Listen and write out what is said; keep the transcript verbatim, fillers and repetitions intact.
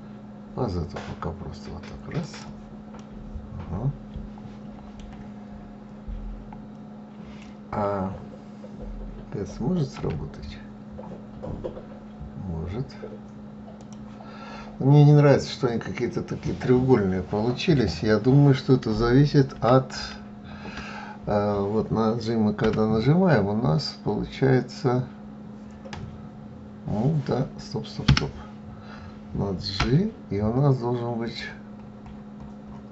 А зато пока просто вот так раз. Ага. А тест может сработать? Может. Мне не нравится, что они какие-то такие треугольные получились. Я думаю, что это зависит от... Э, вот нажима, когда нажимаем, у нас получается... Ну да, стоп, стоп, стоп. На G, и у нас должен быть...